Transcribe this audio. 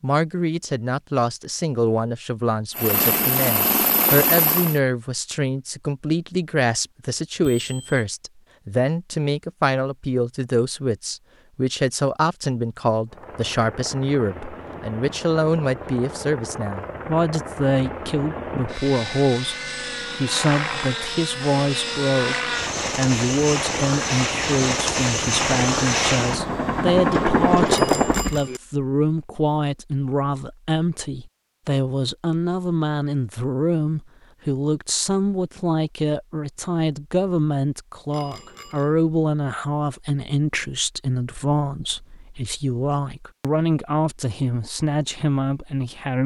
Marguerite had not lost a single one of Chauvelin's words of command. Her every nerve was trained to completely grasp the situation first, then to make a final appeal to those wits, which had so often been called the sharpest in Europe, and which alone might be of service now. Why did they kill the poor horse? He said that his voice broke, and the words came in shrieks from his panting chest. Their departure left the room quiet and rather empty. There was another man in the room who looked somewhat like a retired government clerk, a ruble and a half an interest in advance, if you like. Running after him, snatched him up, and he had